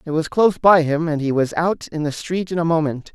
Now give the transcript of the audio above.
It was close by him, and he was out in the street in a moment.